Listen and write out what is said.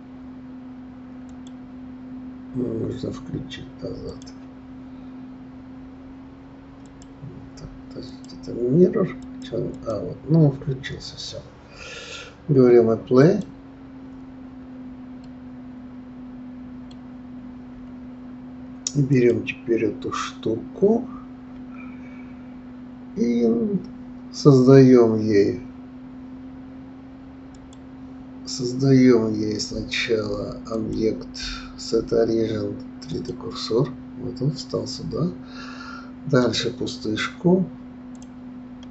Можно включить назад. Так, подождите, это mirror. Вот, ну, он включился, все. Говорим play. И берем теперь эту штуку и создаем ей сначала объект setOrigin 3D курсор. Вот он встал сюда. Дальше пустышку.